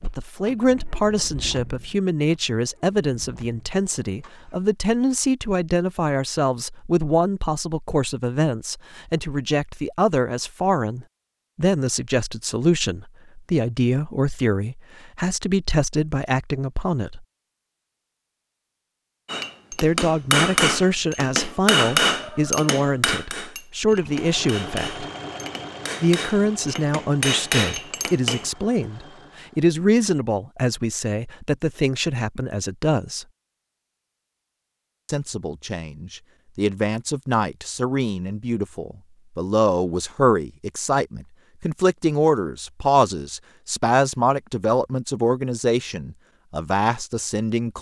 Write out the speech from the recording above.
But the flagrant partisanship of human nature is evidence of the intensity of the tendency to identify ourselves with one possible course of events and to reject the other as foreign. Then the suggested solution, the idea or theory, has to be tested by acting upon it. Their dogmatic assertion as final is unwarranted, short of the issue in fact. The occurrence is now understood. It is explained. It is reasonable, as we say, that the thing should happen as it does. Sensible change, the advance of night, serene and beautiful. Below was hurry, excitement, conflicting orders, pauses, spasmodic developments of organization, a vast ascending